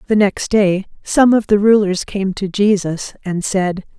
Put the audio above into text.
The next day, some of the rulers came to Jesus and said,